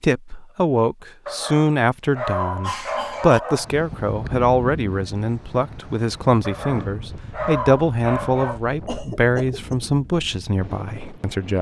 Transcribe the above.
Kip awoke soon after dawn, but the Scarecrow had already risen and plucked with his clumsy fingers a double handful of ripe berries from some bushes nearby, answered Jack.